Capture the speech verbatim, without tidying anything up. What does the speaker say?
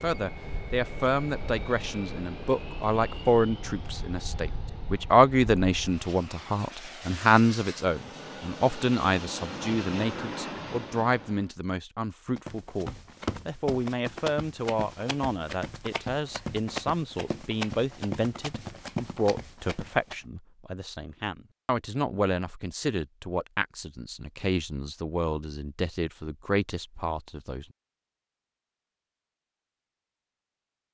Further, they affirm that digressions in a book are like foreign troops in a state, which argue the nation to want a heart and hands of its own, and often either subdue the natives or drive them into the most unfruitful calling. Therefore we may affirm to our own honour that it has in some sort been both invented and brought to perfection by the same hand. Now it is not well enough considered to what accidents and occasions the world is indebted for the greatest part of those